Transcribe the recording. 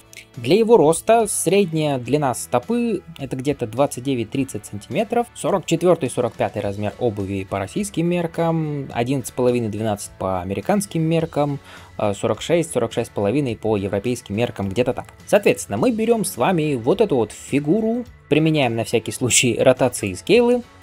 Для его роста средняя длина стопы это где-то 29-30 сантиметров, 44-45 размер обуви по российским меркам, 11,5-12 по американским меркам, 46-46,5 по европейским меркам, где-то так. Соответственно, мы берем с вами вот эту вот фигуру, применяем на всякий случай ротации скейлы,